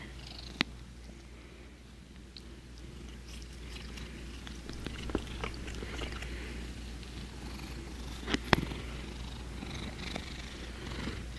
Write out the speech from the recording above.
(no speech)